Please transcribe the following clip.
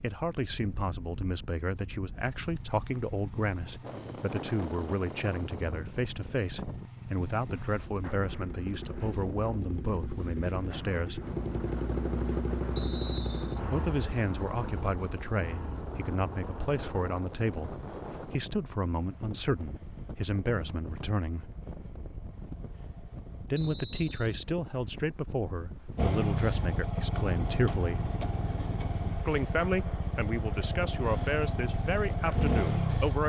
It hardly seemed possible to Miss Baker that she was actually talking to Old Grannis, that the two were really chatting together, face to face, and without the dreadful embarrassment that used to overwhelm them both when they met on the stairs. Both of his hands were occupied with the tray; he could not make a place for it on the table. He stood for a moment uncertain, his embarrassment returning. Then with the tea tray still held straight before her, the little dressmaker exclaimed tearfully: "Family, and we will discuss your affairs this very afternoon, over